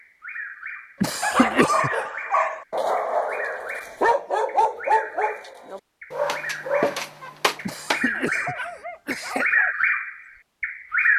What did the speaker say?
(no speech)